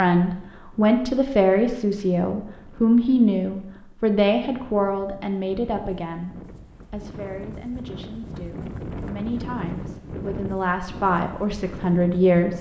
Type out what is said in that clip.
friend, went to the fairy Soussio, whom he knew, for they had quarrelled and made it up again, as fairies and magicians do, many times within the last 500 or 600 years.